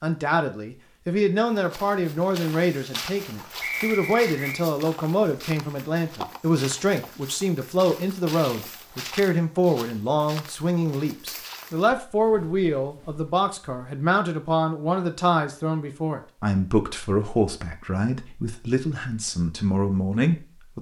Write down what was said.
Undoubtedly, if he had known that a party of Northern raiders had taken it, he would have waited until a locomotive came from Atlanta. It was a strength which seemed to flow into the road, which carried him forward in long, swinging leaps. The left forward wheel of the boxcar had mounted upon one of the ties thrown before it. "I am booked for a horseback ride with Little Handsome tomorrow morning.